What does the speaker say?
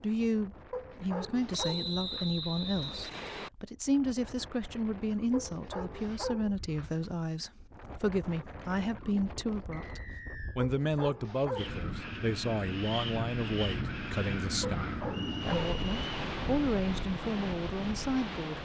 Do you... He was going to say love anyone else, but it seemed as if this question would be an insult to the pure serenity of those eyes. Forgive me, I have been too abrupt. When the men looked above the cliffs, they saw a long line of white cutting the sky. And whatnot, all arranged in formal order on the sideboard.